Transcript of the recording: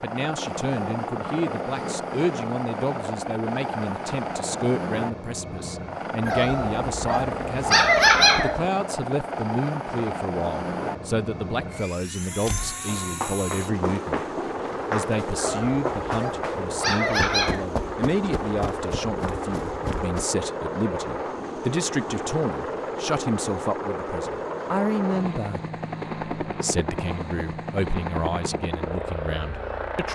But now she turned and could hear the blacks urging on their dogs as they were making an attempt to skirt round the precipice and gain the other side of the chasm. The clouds had left the moon clear for a while, so that the blackfellows and the dogs easily followed every movement as they pursued the hunt on a smoother level below. Immediately after Champmathieu had been set at liberty, the district of Tournai shut himself up with the president. "I remember," said the kangaroo, opening her eyes again and looking round.